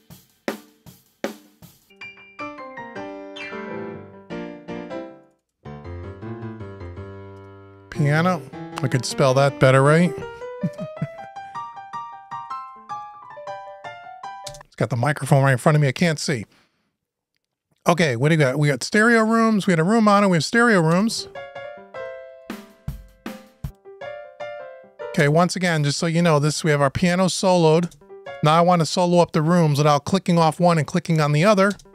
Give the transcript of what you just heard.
Piano. I could spell that better, right? It's got the microphone right in front of me. I can't see. Okay, what do you got? We got stereo rooms. We had a room on it. We have stereo rooms. Okay, once again, just so you know, this we have our piano soloed. Now I want to solo up the rooms without clicking off one and clicking on the other.